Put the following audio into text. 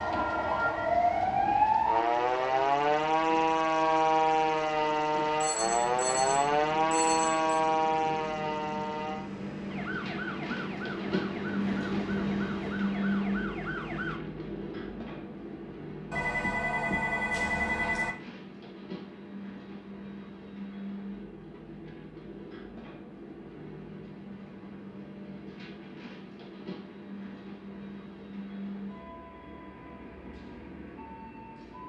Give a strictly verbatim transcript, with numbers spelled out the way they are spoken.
(no speech)